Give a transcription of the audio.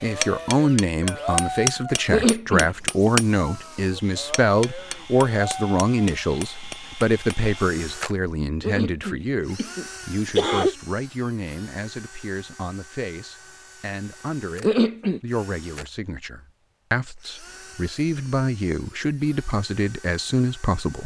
If your own name on the face of the check, draft, or note is misspelled or has the wrong initials, but if the paper is clearly intended for you, you should first write your name as it appears on the face, and under it, your regular signature. Drafts received by you should be deposited as soon as possible.